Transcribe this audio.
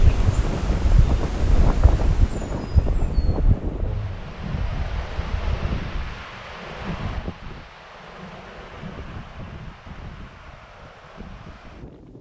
(no speech)